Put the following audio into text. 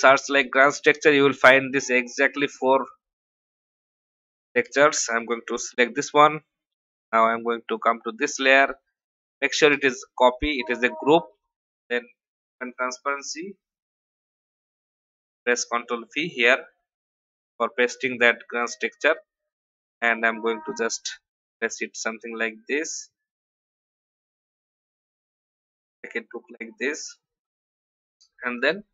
search like grant structure, you will find this exactly 4 textures. I'm going to select this one. Now I'm going to come to this layer, make sure it is copy, it is a group, then transparency, press Ctrl V here for pasting that grant texture, and I'm going to just press it something like this, make it look like this, and then